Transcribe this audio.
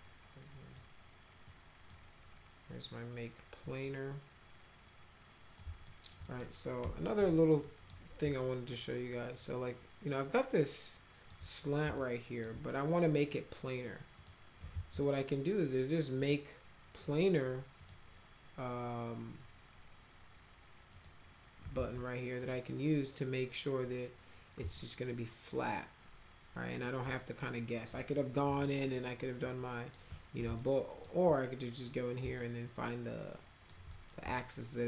There's my make planar. All right, so another little thing I wanted to show you guys. So like, you know, I've got this slant right here, but I want to make it planar. So what I can do is just make planar button right here that I can use to make sure that it's just going to be flat. All right, and I don't have to kind of guess. I could have gone in and I could have done my, you know, or I could just go in here and then find the axis that